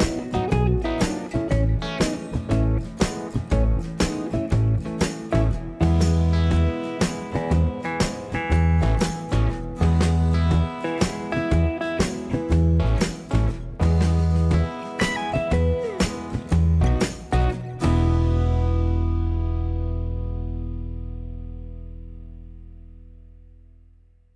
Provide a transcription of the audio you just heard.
(no speech)